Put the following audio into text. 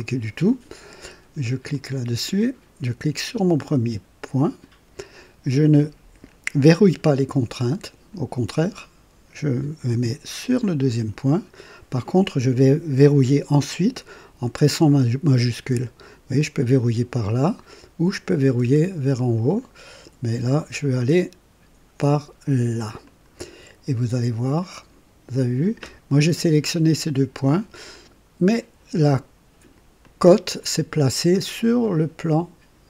du tout. Je clique là-dessus, je clique sur mon premier point. Je ne verrouille pas les contraintes, au contraire, je me mets sur le deuxième point. Par contre, je vais verrouiller ensuite en pressant majuscule. Vous voyez, je peux verrouiller par là, ou je peux verrouiller vers en haut. Mais là, je vais aller par là. Et vous allez voir, vous avez vu, moi j'ai sélectionné ces deux points, mais la cote s'est placée sur le plan